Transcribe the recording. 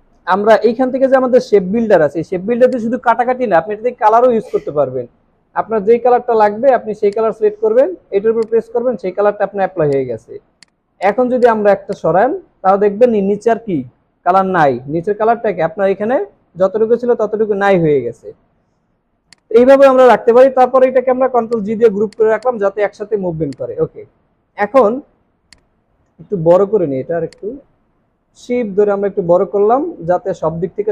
আমরা এইখান থেকে যে আমাদের শেপ বিল্ডার আছে, শেপ বিল্ডারতে শুধু কাটাকাটি না, আপনি এটাতে কালারও ইউজ করতে পারবেন। আপনার যেই কালারটা লাগবে আপনি সেই কালার সিলেক্ট করবেন, এটার উপর প্রেস করবেন, সেই কালারটা আপনার অ্যাপ্লাই হয়ে গেছে। এখন যদি আমরা একটা সরান তাও দেখবেন নিচের কি কালার নাই, নিচের কালারটাকে আপনার এখানে যতটুকু ছিল ততটুকু নাই হয়ে গেছে। এইভাবে আমরা রাখতে পারি। তারপর এটাকে আমরা কন্ট্রোল জি দিয়ে গ্রুপ করে রাখলাম যাতে একসাথে মুভমেন্ট করে। ওকে, এখন একটু বড় করে নিই, এটা আর একটু শিপ ধরে আমরা একটু বড় করলাম যাতে সব দিক থেকে